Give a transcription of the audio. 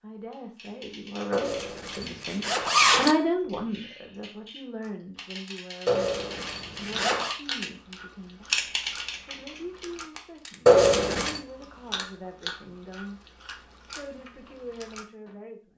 I dare say you are right, Vincent. And I don't wonder that what you learned when you were away wasn't seen since you came back. It made you feel certain that you were the cause of everything going. Showed his peculiar nature very plainly.